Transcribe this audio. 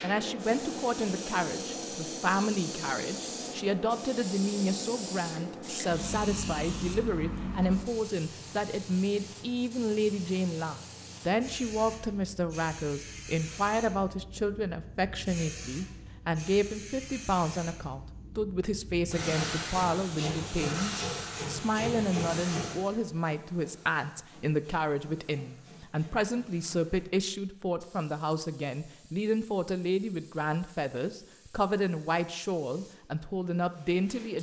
And as she went to court in the carriage, the family carriage, she adopted a demeanor so grand, self-satisfied, deliberate, and imposing that it made even Lady Jane laugh. Then she walked to Mr. Rackles, inquired about his children affectionately, and gave him £50 on account, stood with his face against the parlour window panes, smiling and nodding with all his might to his aunt in the carriage within. And presently Sir Pitt issued forth from the house again, leading forth a lady with grand feathers, covered in a white shawl, and holding up daintily a